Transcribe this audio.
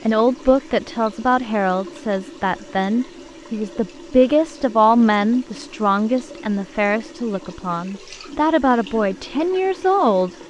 An old book that tells about Harold says that then he was the biggest of all men, the strongest and the fairest to look upon. That about a boy 10 years old!